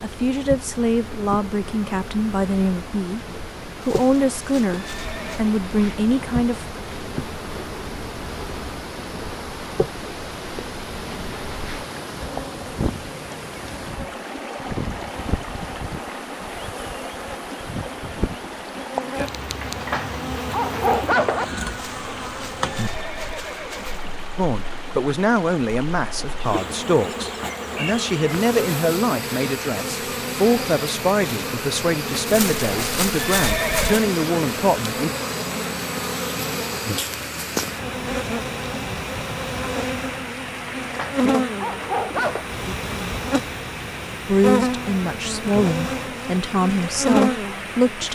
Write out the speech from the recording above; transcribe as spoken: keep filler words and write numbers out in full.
a fugitive slave law-breaking captain by the name of B, who owned a schooner and would bring any kind of but was now only a mass of hard stalks, and as she had never in her life made a dress, four clever spiders were persuaded to spend the days underground, turning the wool and cotton into bruised and much swollen, and Tom himself looked